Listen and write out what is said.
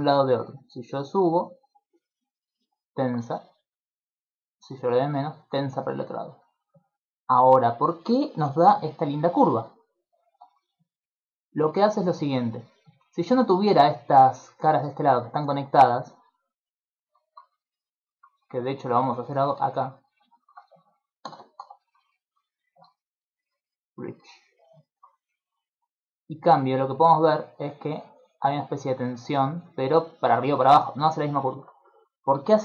un lado de otro. Si yo subo, tensa. Si yo le doy menos, tensa para el otro lado. Ahora, ¿por qué nos da esta linda curva? Lo que hace es lo siguiente. Si yo no tuviera estas caras de este lado que están conectadas, que de hecho lo vamos a hacer acá. Bridge. Y cambio, lo que podemos ver es que hay una especie de tensión, pero para arriba o para abajo, no hace la misma curva. ¿Por qué hace